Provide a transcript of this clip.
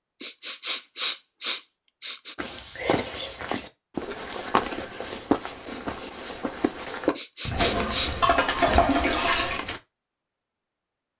(no speech)